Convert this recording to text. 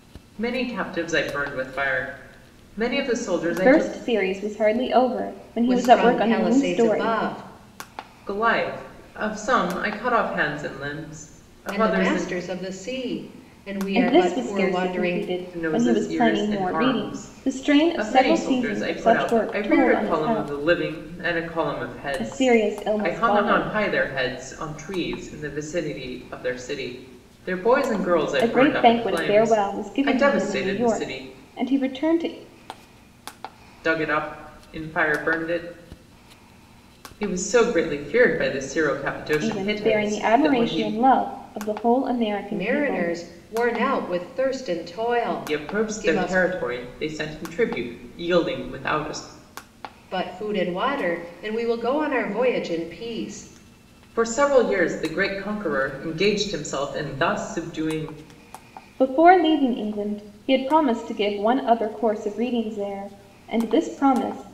Many captives I burned with fire. Many of the soldiers I took... The first series was hardly over when he was at work on his new story. Goliath. Of some I cut off hands and limbs. Of and others the masters of the sea. And we are but poor wandering noses, when he was planning more readings. The strain of several seasons of such work told on a column of the living and a column of heads. A serious illness I hung on high their heads on trees in the vicinity of their city. Their boys and girls I burned up in flames. A great banquet of farewell was given to him in New York, the city. And he returned to dug it up, in fire burned it. He was so greatly feared by the Syro-Cappadocian Hittites bearing the admiration and love of the whole American mariners people. Worn out with thirst and toil. He approached their territory, they sent him tribute, yielding without us but food and water, and we will go on our voyage in peace. For several years the great conqueror engaged himself in thus subduing. Before leaving England, he had promised to give one other course of readings there, and this promise